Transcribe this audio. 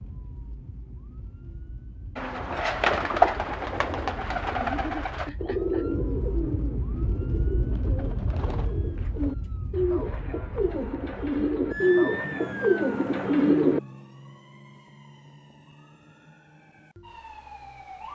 (no speech)